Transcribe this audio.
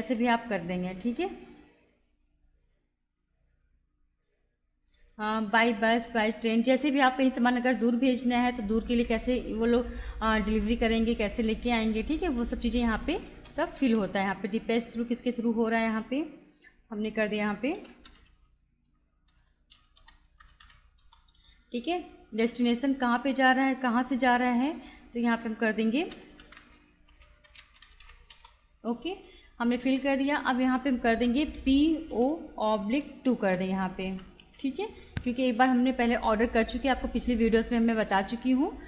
ऐसे भी आप कर देंगे, ठीक है। बाई बस, बाई ट्रेन, जैसे भी आप कहीं सामान अगर दूर भेजना है तो दूर के लिए कैसे वो लोग डिलीवरी करेंगे, कैसे लेके आएंगे, ठीक है। वो सब चीज़ें यहाँ पे सब फिल होता है। यहाँ पे डिपैच थ्रू किसके थ्रू हो रहा है, यहाँ पे हमने कर दिया यहाँ पे, ठीक है। डेस्टिनेशन कहाँ पे जा रहा है, कहाँ से जा रहा है, तो यहाँ पे हम कर देंगे ओके, हमने फिल कर दिया। अब यहाँ पे हम कर देंगे PO/2 कर दें यहाँ पे, ठीक है, क्योंकि एक बार हमने पहले ऑर्डर कर चुके हैं, आपको पिछली वीडियोस में मैं बता चुकी हूँ।